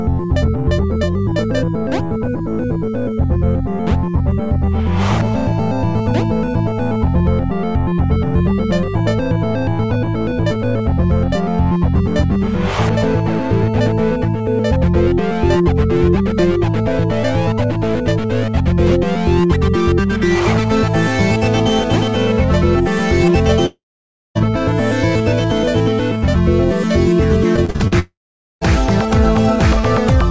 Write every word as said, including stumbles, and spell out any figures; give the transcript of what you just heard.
(no speech)